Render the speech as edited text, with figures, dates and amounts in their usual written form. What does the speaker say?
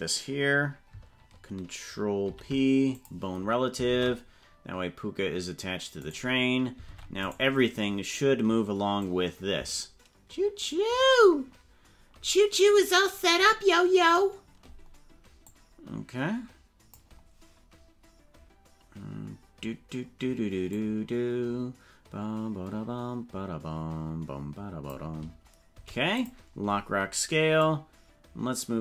this here. Control P, bone relative. That way Puka is attached to the train. Now everything should move along with this. Choo-choo! Choo-choo is all set up, Yo-Yo! Okay. Do-do-do-do-do-do-do. Bum-ba-da-bum, ba-da-bum, bum-ba-da-ba-dum. Okay, lock, rock, scale. Let's move